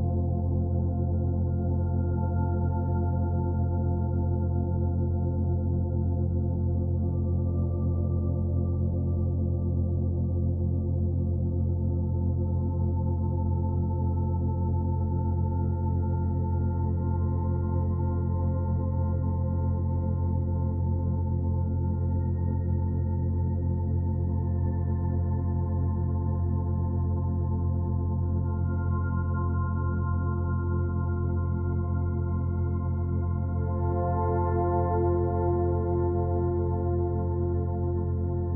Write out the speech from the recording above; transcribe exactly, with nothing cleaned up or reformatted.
(no speech)